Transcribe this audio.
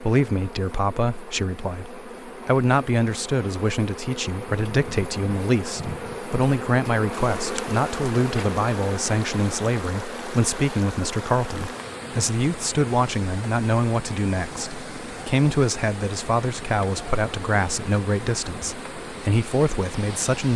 "Believe me, dear Papa," she replied, "I would not be understood as wishing to teach you or to dictate to you in the least, but only grant my request not to allude to the Bible as sanctioning slavery when speaking with Mr. Carlton." As the youth stood watching them, not knowing what to do next, it came into his head that his father's cow was put out to grass at no great distance, and he forthwith made such an